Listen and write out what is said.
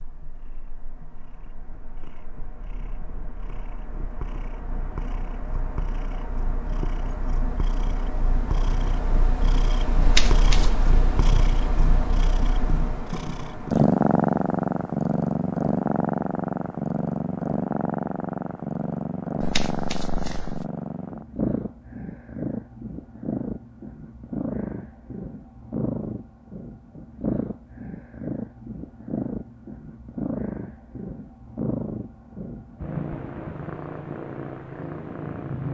(no speech)